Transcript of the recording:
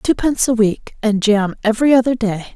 2 pence a week and jam every other day.